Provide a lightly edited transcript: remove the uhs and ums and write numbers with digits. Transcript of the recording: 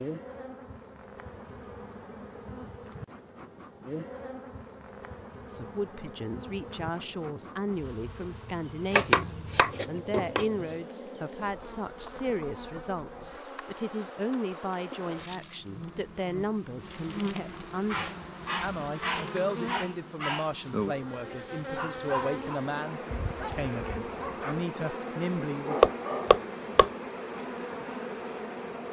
Yeah. Wood pigeons reach our shores annually from Scandinavia, and their inroads have had such serious results that it is only by joint action that their numbers can be kept under. Am I, a girl descended from the Martian flame workers, impotent to awaken a man? Came again. Anita nimbly